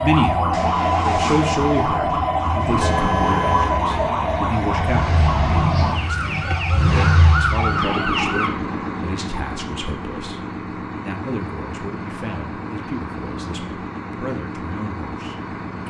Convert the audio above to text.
Vinny, however, so sorely hurt that they succumbed to their actions, the English captain being honest. His father tried to persuade him that his task was hopeless, that other girls were to be found as beautiful as this brother drowned horse.